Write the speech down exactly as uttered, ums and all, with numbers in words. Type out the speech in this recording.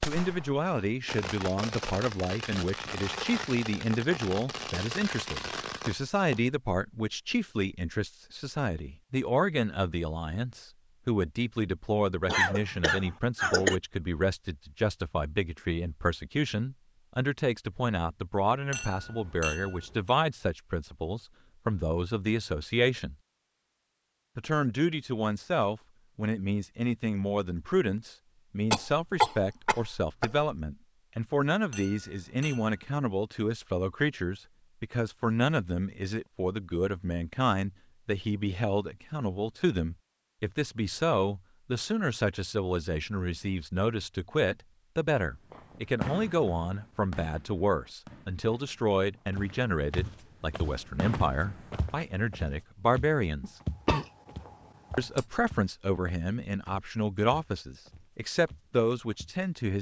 To individuality should belong the part of life in which it is chiefly the individual that is interested; to society the part which chiefly interests society. The organ of the Alliance, who would deeply deplore the recognition of any principle which could be wrested to justify bigotry and persecution, undertakes to point out the broad and impassable barrier which divides such principles from those of the association. The term duty to oneself, when it means anything more than prudence, means self-respect or self-development, and for none of these is any one accountable to his fellow creatures, because for none of them is it for the good of mankind that he be held accountable to them. If this be so, the sooner such a civilization receives notice to quit, the better. It can only go on from bad to worse, until destroyed and regenerated, like the Western Empire, by energetic barbarians. There's a preference over him in optional good offices, except those which tend to his